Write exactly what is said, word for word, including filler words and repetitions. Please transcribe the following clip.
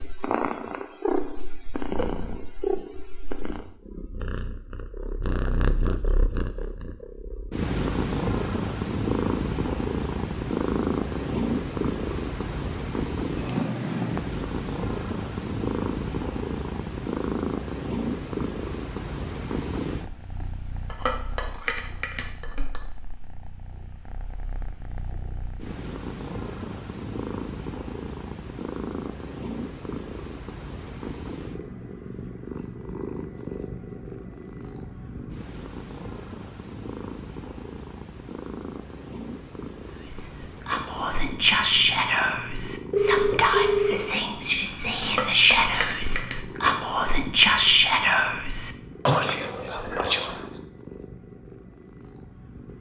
Just shadows. Sometimes the things you see in the shadows are more than just shadows. Oh, yeah.